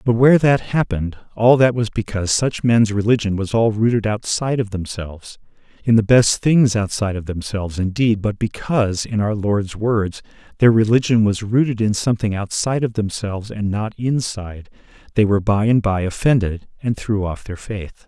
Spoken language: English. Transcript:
But where that happened, all that was because such men's religion was all rooted outside of themselves, in the best things outside of themselves indeed, but because, in our Lord's words, their religion was rooted in something outside of themselves and not inside, they were by and by offended and threw off their faith.